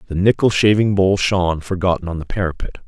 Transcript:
the nickel shaving bowl shone forgotten on the parapet.